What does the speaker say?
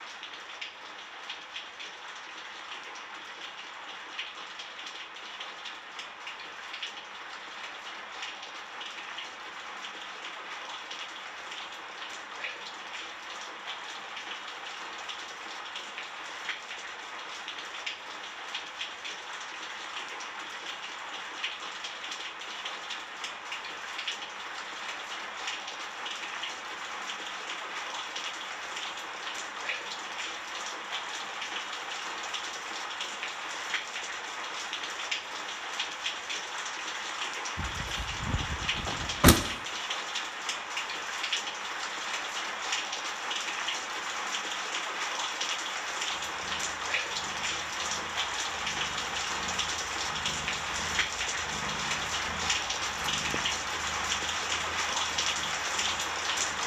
(no speech)